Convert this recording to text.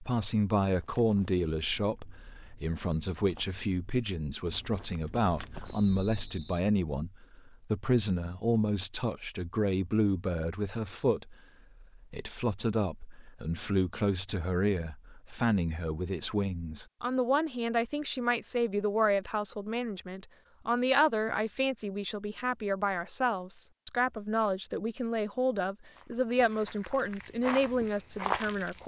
passing by a corn dealer's shop, in front of which a few pigeons were strutting about, unmolested by anyone, the prisoner almost touched a grey-blue bird with her foot. It fluttered up and flew close to her ear, fanning her with its wings. On the one hand, I think she might save you the worry of household management. On the other, I fancy we shall be happier by ourselves. The scrap of knowledge that we can lay hold of is of the utmost importance in enabling us to determine our course.